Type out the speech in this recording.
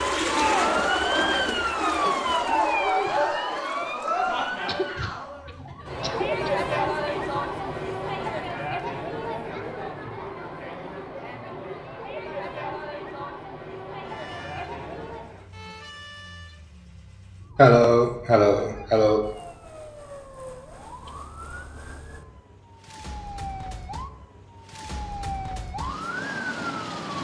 Hello, hello, hello.